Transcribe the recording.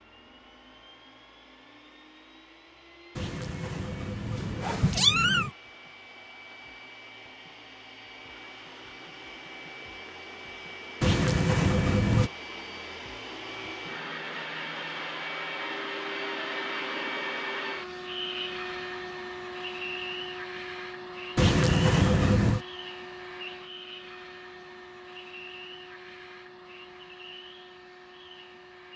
(no speech)